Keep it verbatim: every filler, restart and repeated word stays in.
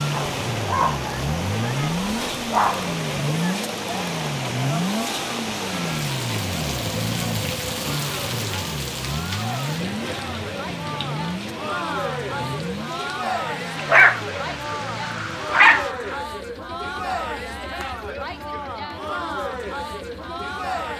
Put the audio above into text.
(no speech)